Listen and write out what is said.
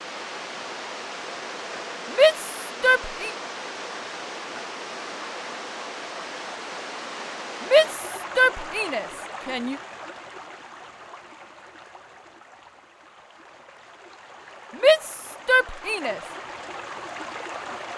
Mr. P. Mr. Penis, can you? Mr. Penis.